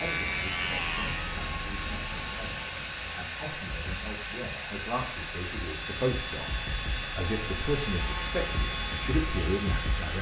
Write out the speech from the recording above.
Supposed to, as if the person is expecting it should appear in that direction.